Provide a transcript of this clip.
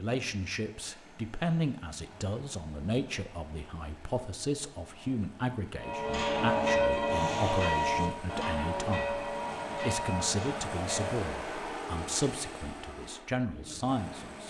relationships, depending as it does on the nature of the hypothesis of human aggregation actually in operation at any time, is considered to be subordinate, and subsequent to this general sciences